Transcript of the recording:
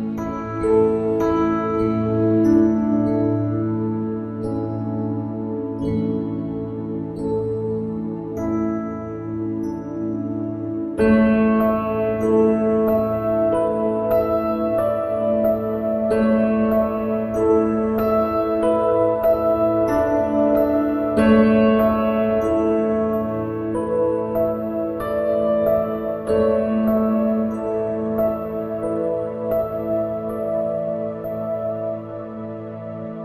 (no speech)